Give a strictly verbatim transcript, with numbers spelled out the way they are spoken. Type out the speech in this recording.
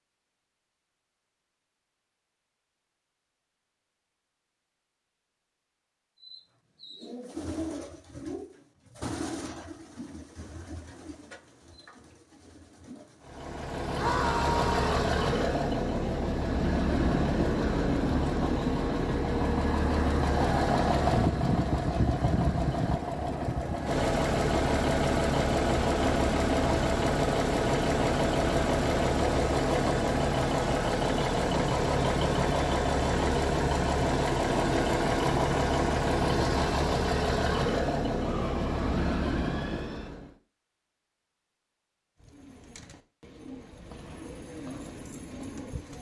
(no speech)